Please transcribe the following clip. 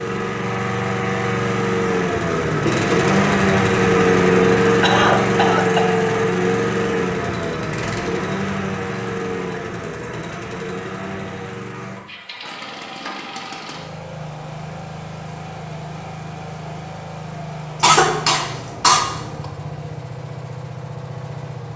(no speech)